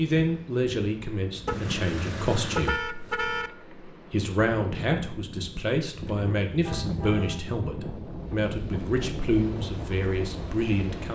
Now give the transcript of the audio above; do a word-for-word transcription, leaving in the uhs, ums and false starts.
He then leisurely commenced a change of costume. His round hat was displaced by a magnificent burnished helmet, mounted with rich plumes of various brilliant colours.